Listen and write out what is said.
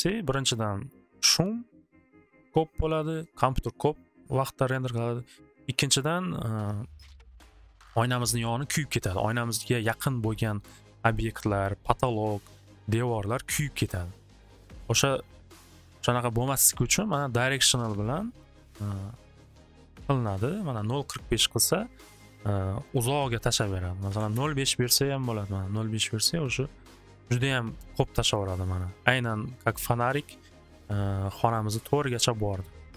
birinchidan shum ko'p bo'ladi, kompyuter ko'p vaqtda render qiladi. Ikkinchidan oynamizning yoni kuyib ketadi. Oynamizga yaqin bo'lgan obyektlar, patolog, devorlar kuyib ketadi. O'shanaqa bo'lmasligi uchun mana directional bilan qilinadi. Mana 0.45 qilsa uzoqga tashlab beradi. Masalan 0.5 bersa ham bo'ladi. Mana 0.5 bersa o'sha juda ham ko'p tashlaveradi mana. Aynan как fonarik xonamizni to'g'rigacha bordi.